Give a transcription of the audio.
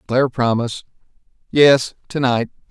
Claire promised. "Yes, tonight."